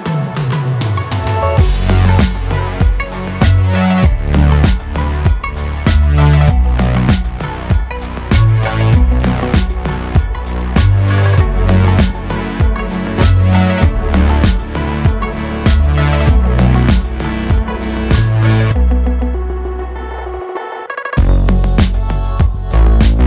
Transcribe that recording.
(no speech)